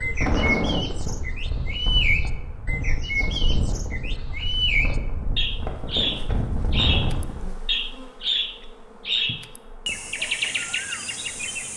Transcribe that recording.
(no speech)